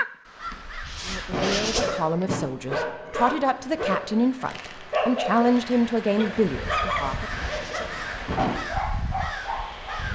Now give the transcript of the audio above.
A column of soldiers trotted up to the captain in front and challenged him to a game of billiards for half a crown.